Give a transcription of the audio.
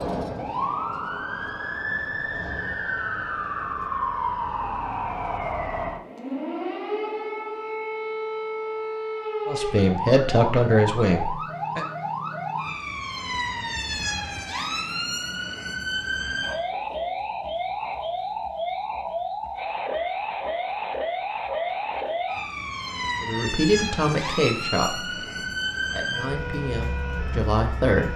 Beam, head tucked under his wing. The repeated atomic cave shot at 9 p.m. July 3rd.